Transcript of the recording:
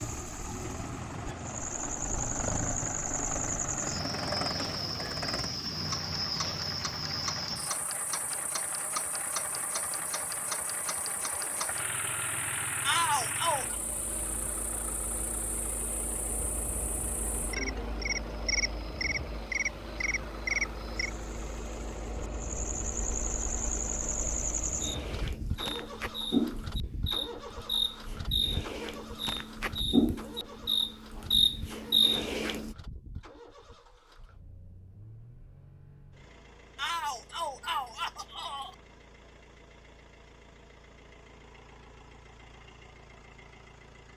(no speech)